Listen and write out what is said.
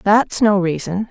That's no reason.